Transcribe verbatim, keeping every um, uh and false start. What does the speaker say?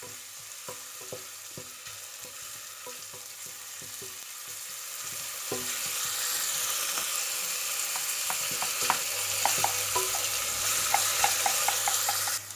(no speech)